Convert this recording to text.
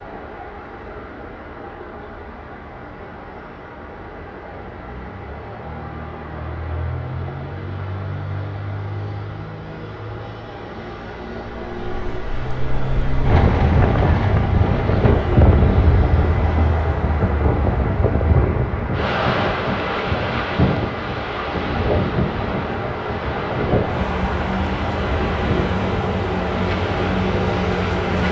(no speech)